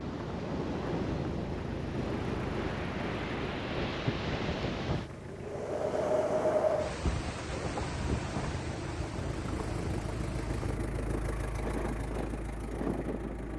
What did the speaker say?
(no speech)